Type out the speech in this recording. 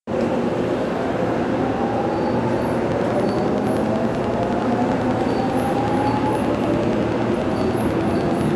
(no speech)